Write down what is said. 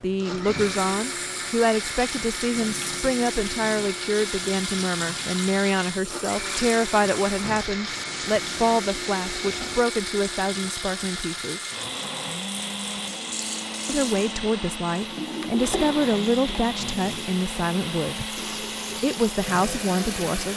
The lookers-on, who had expected to see him spring up entirely cured, began to murmur, and Mariana herself, terrified at what had happened, let fall the flask, which broke into 1,000 sparkling pieces. She made her way toward this light, and discovered a little thatched hut in the silent wood. It was the house of one of the dwarfs